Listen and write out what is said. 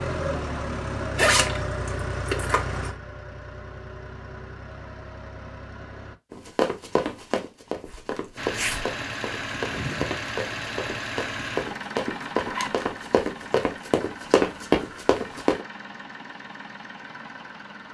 (no speech)